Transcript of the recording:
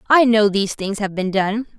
I know these things have been done,